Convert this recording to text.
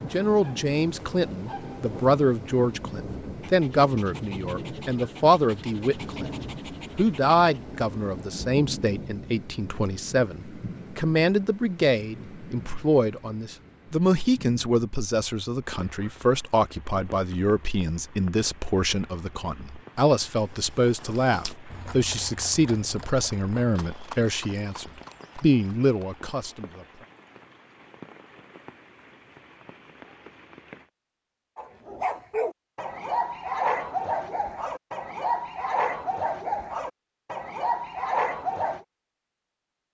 General James Clinton, the brother of George Clinton, then governor of New York, and the father of DeWitt Clinton, who died governor of the same state in 1827, commanded the brigade employed on this. The Mohicans were the possessors of the country first occupied by the Europeans in this portion of the continent. Alice felt disposed to laugh, though she succeeded in suppressing her merriment ere she answered, being little accustomed to the